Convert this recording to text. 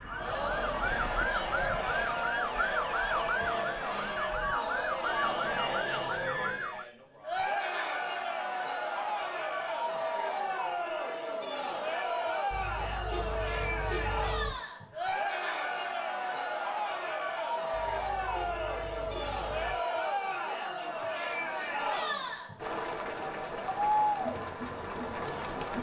(no speech)